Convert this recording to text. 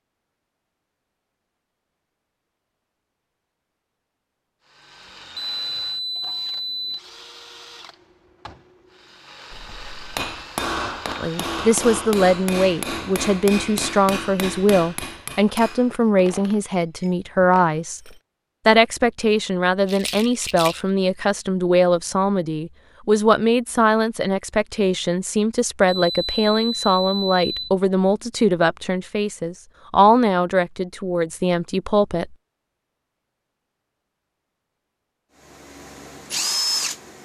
This was the leaden weight, which had been too strong for his will, and kept him from raising his head to meet her eyes. That expectation rather than any spell from the accustomed wail of psalmody was what made silence and expectation seem to spread like a paling, solemn light over the multitude of upturned faces, all now directed towards the empty pulpit.